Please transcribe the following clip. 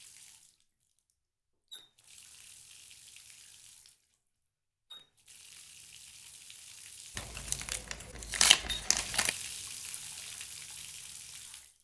(no speech)